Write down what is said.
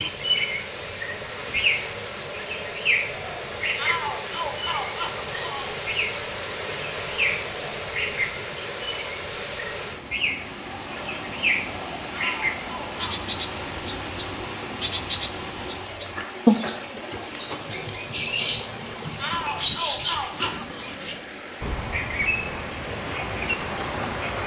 (no speech)